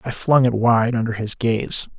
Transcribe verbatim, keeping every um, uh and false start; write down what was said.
I flung it wide under his gaze.